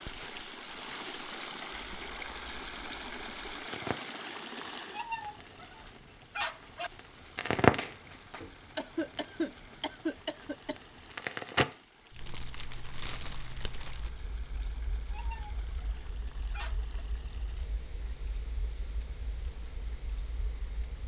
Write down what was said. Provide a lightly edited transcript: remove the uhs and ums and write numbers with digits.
(no speech)